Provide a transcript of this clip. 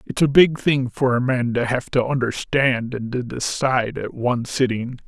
It's a big thing for a man to have to understand and to decide at one sitting.